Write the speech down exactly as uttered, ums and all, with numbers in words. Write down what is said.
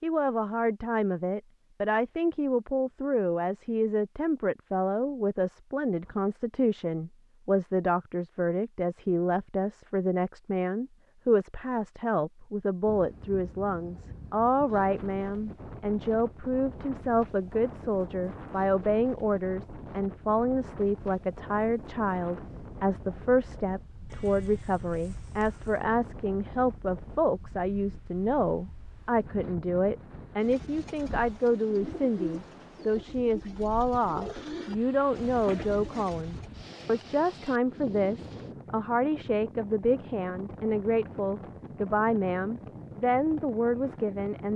He will have a hard time of it, but I think he will pull through, as he is a temperate fellow with a splendid constitution," was the doctor's verdict as he left us for the next man, who was past help with a bullet through his lungs. "All right, ma'am." And Joe proved himself a good soldier by obeying orders and falling asleep like a tired child as the first step toward recovery. As for asking help of folks I used to know, I couldn't do it. And if you think I'd go to Lucindy, though she is wall off, you don't know Joe Collins. It was just time for this, a hearty shake of the big hand and a grateful "Goodbye, ma'am." Then the word was given, and